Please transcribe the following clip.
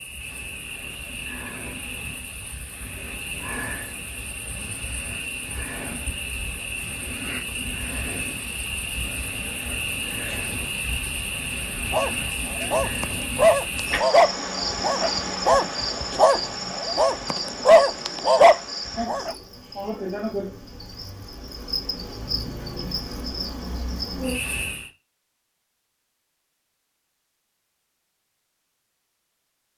(no speech)